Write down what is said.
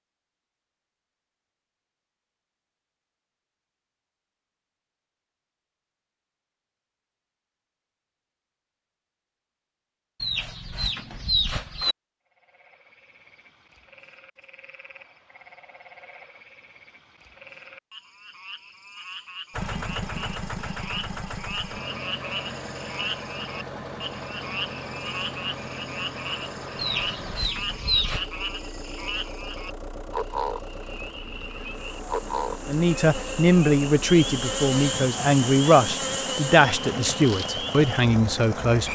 Anita nimbly retreated before Miko's angry rush. He dashed at the steward, hanging so close